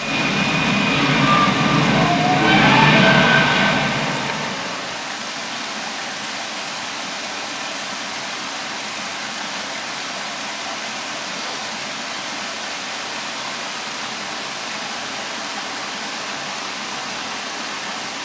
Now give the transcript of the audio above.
(no speech)